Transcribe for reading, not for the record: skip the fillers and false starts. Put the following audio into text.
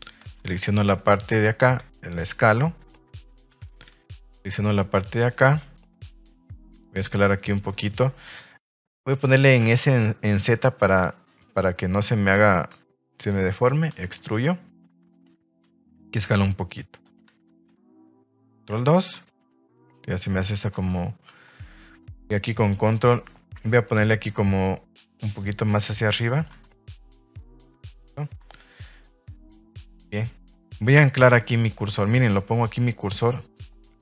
Selecciono la parte de acá, la escalo. Selecciono la parte de acá. Voy a escalar aquí un poquito. Voy a ponerle en S en Z para que no se me deforme. Extruyo. Y escalo un poquito. Control 2. Ya se me hace esta como... Y aquí con control voy a ponerle aquí como un poquito más hacia arriba. Bien. Voy a anclar aquí mi cursor. Miren, lo pongo aquí mi cursor